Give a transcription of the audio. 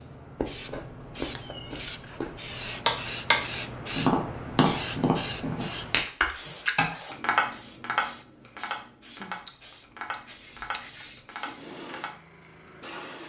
(no speech)